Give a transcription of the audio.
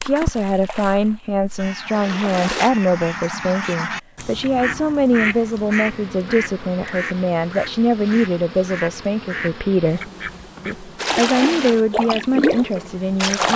She also had a fine, handsome, strong hand, admirable for spanking, but she had so many invisible methods of discipline at her command that she never needed a visible spanker for Peter. As I knew they would be as much interested in you as